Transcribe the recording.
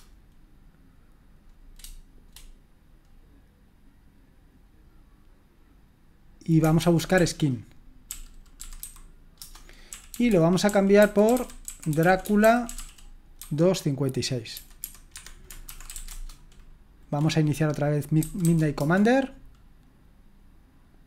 Y vamos a buscar skin. Y lo vamos a cambiar por Drácula 256. Vamos a iniciar otra vez Midnight Commander.